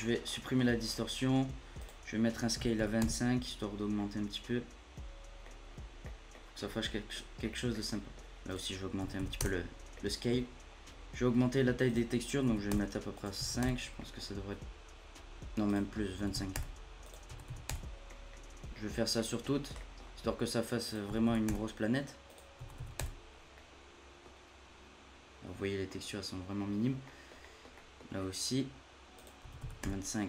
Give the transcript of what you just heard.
Je vais supprimer la distorsion. Je vais mettre un scale à 25 histoire d'augmenter un petit peu. Pour que ça fasse quelque chose de sympa. Là aussi je vais augmenter un petit peu le scale. Je vais augmenter la taille des textures, donc je vais le mettre à peu près à 5. Je pense que ça devrait être... Non, même plus, 25. Je vais faire ça sur toutes, histoire que ça fasse vraiment une grosse planète. Alors, vous voyez les textures, elles sont vraiment minimes. Là aussi, 25,